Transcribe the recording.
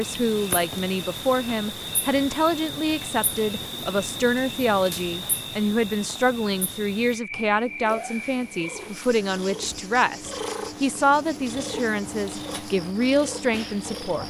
who, like many before him, had intelligently accepted of a sterner theology, and who had been struggling through years of chaotic doubts and fancies for footing on which to rest, he saw that these assurances give real strength and support.